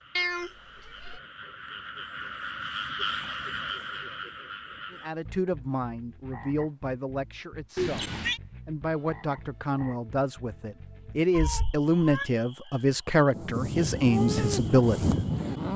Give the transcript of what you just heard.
Attitude of mind revealed by the lecture itself and by what Dr. Conwell does with it. It is illuminative of his character, his aims, his ability.